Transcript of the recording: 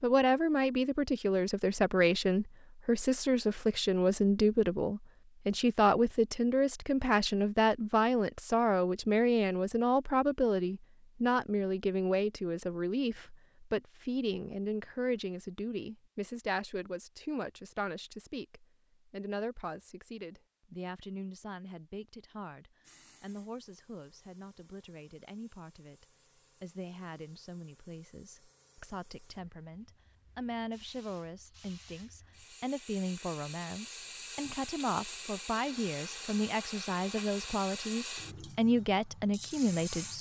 But whatever might be the particulars of their separation, her sister's affliction was indubitable, and she thought with the tenderest compassion of that violent sorrow which Marianne was in all probability not merely giving way to as a relief, but feeding and encouraging as a duty. Mrs. Dashwood was too much astonished to speak, and another pause succeeded. The afternoon sun had baked it hard, and the horses' hoofs had not obliterated any part of it, as they had in so many places. Quixotic temperament, a man of chivalrous instincts and a feeling for romance, and cut him off for 5 years from the exercise of those qualities, and you get an accumulated